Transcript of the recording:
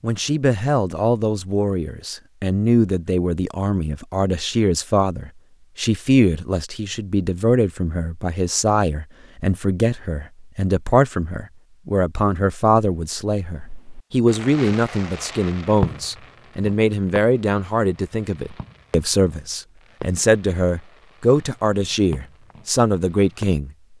When she beheld all those warriors and knew that they were the army of Ardashir's father, she feared lest he should be diverted from her by his sire and forget her and depart from her, whereupon her father would slay her. He was really nothing but skin and bones, and it made him very downhearted to think of it, of service, and said to her, "Go to Ardashir, son of the great king,